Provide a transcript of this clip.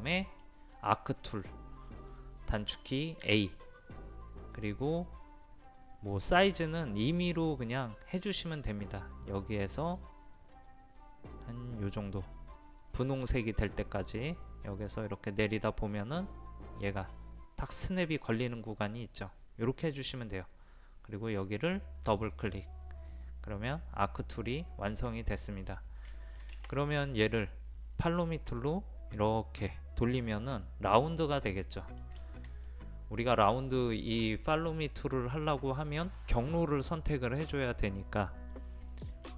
다음에 아크 툴 단축키 A, 그리고 뭐 사이즈는 임의로 그냥 해주시면 됩니다. 여기에서 한 요정도 분홍색이 될 때까지 여기서 이렇게 내리다 보면은 얘가 딱 스냅이 걸리는 구간이 있죠. 이렇게 해주시면 돼요. 그리고 여기를 더블 클릭, 그러면 아크 툴이 완성이 됐습니다. 그러면 얘를 팔로미 툴로 이렇게 돌리면은 라운드가 되겠죠. 우리가 라운드 이 팔로미 툴을 하려고 하면 경로를 선택을 해줘야 되니까